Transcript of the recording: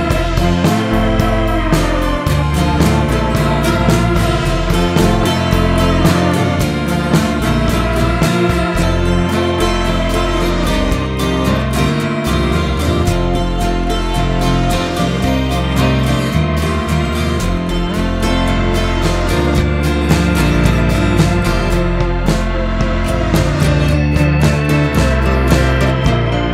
(no speech)